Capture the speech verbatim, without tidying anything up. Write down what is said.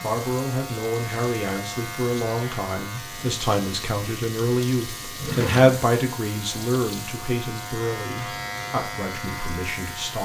Barbaro had known Harry Annesley for a long time, as time is counted in early youth, and had by degrees learned to hate him thoroughly, not granting me permission to stop.